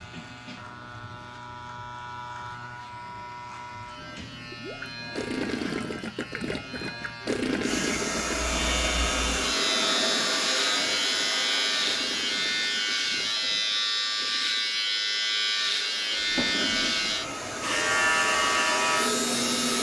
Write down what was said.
(no speech)